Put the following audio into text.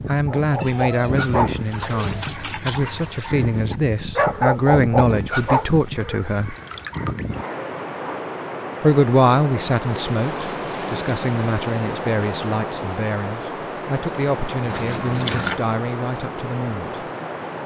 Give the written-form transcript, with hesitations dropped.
I am glad we made our resolution in time, as with such a feeling as this, our growing knowledge would be torture to her. For a good while we sat and smoked, discussing the matter in its various lights and bearings. I took the opportunity of bringing this diary right up to the moment.